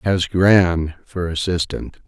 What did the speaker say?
has Gran for assistant.